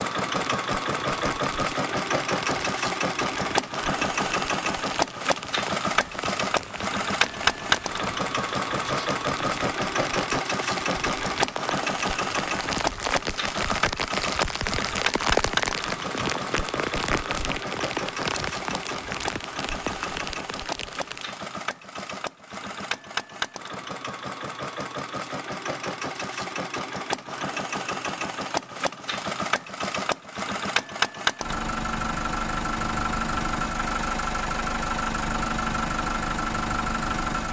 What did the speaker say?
(no speech)